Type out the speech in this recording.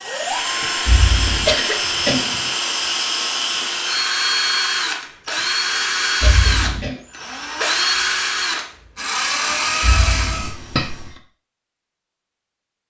(no speech)